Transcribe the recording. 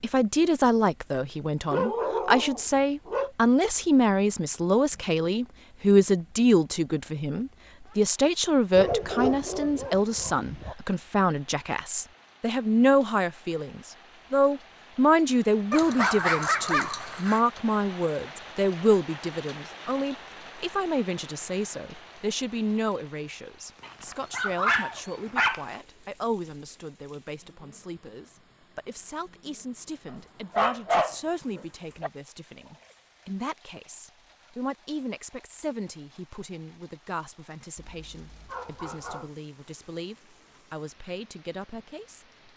If I did as I like, though, he went on, I should say, unless he marries Miss Lois Cayley, who is a deal too good for him, the estate shall revert to Kynaston's eldest son, a confounded jackass. They have no higher feelings. Though, mind you, there will be dividends too. Mark my words, there will be dividends. Only, if I may venture to say so, there should be no erasures. Scotch rails might shortly be quiet. I always understood they were based upon sleepers. But if South Eastern stiffened, advantage would certainly be taken of their stiffening. In that case, we might even expect 70, he put in with a gasp of anticipation. A business to believe or disbelieve. I was paid to get up her case,